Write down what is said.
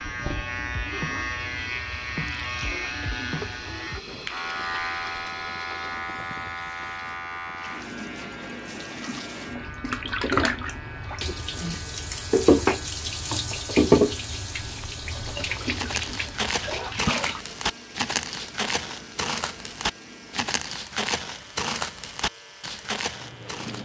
(no speech)